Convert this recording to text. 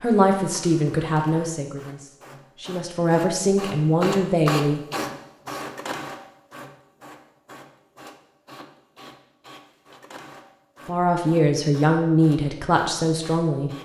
Her life with Stephen could have no sacredness. She must forever sink and wander vaguely. Far off years her young need had clutched so strongly.